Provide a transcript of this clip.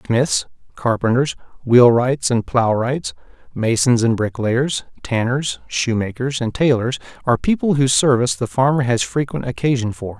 smiths, carpenters, wheelwrights and plowwrights, masons and bricklayers, tanners, shoemakers, and tailors are people whose service the farmer has frequent occasion for.